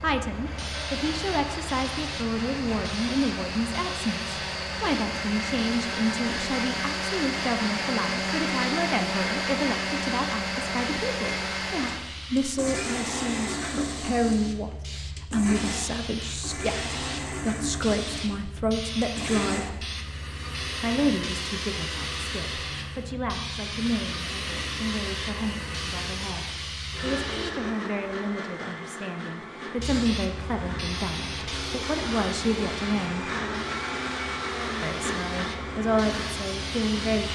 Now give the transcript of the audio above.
Titan, that he shall exercise the authority of warden in the warden's absence. Why, that's been changed into shall be absolute governor for life with the title of emperor if elected to that office by the people. Yeah. Missile missiles preparing what? And with a savage scat that scrapes my throat, let drive. My lady was too dignified still, but she laughed like the million people and raised her handkerchief above her head. It was clear to her very limited understanding that something very clever had been done, but what it was she had yet to learn. Very sorry, was all I could say, feeling very